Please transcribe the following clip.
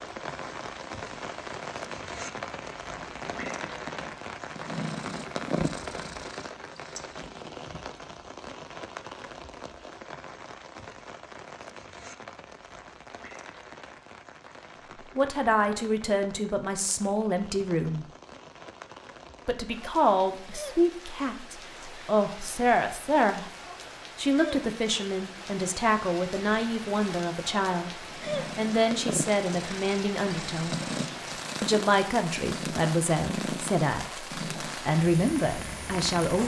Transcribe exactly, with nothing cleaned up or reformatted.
What had I to return to but my small empty room? But to be called a sweet cat. Oh, Sarah, Sarah. She looked at the fisherman and his tackle with the naive wonder of a child, and then she said in a commanding undertone, "Of my country, mademoiselle," said I. "And remember, I shall always